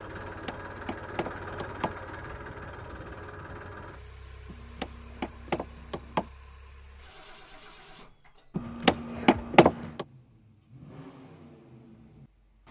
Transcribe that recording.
(no speech)